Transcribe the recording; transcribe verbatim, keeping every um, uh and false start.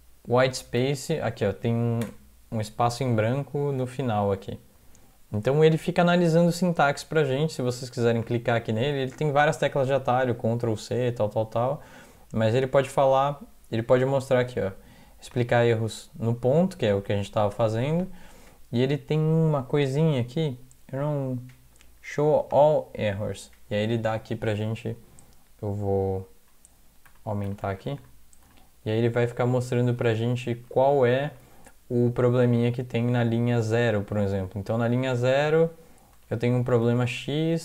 white space, aqui ó, tem um espaço em branco no final aqui. Então ele fica analisando sintaxe pra gente, se vocês quiserem clicar aqui nele, ele tem várias teclas de atalho, control C, tal, tal, tal, mas ele pode falar, ele pode mostrar aqui, ó, explicar erros no ponto, que é o que a gente estava fazendo, e ele tem uma coisinha aqui, um show all errors, e aí ele dá aqui pra gente, eu vou aumentar aqui, e aí ele vai ficar mostrando pra gente qual é o probleminha que tem na linha zero, por exemplo. Então na linha zero eu tenho um problema X,